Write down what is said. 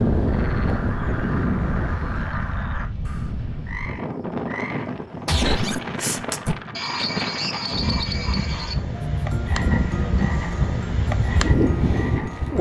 (no speech)